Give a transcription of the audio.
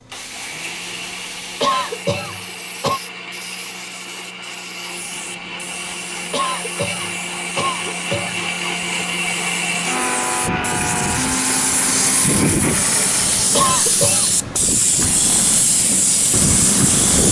(no speech)